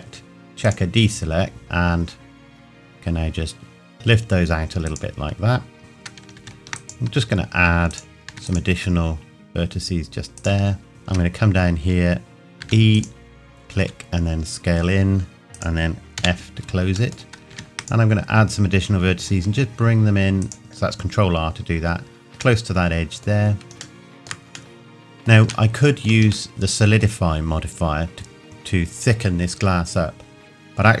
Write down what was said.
checker deselect, and can I just lift those out a little bit like that. I'm just going to add some additional vertices just there. I'm going to come down here, E, click, and then scale in, and then F to close it. And I'm going to add some additional vertices and just bring them in. So that's Control R to do that, close to that edge there. Now I could use the solidify modifier to thicken this glass up, but